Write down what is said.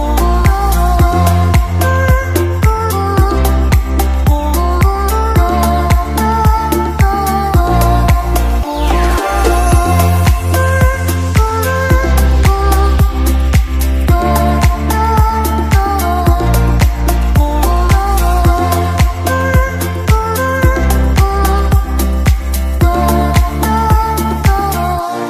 (no speech)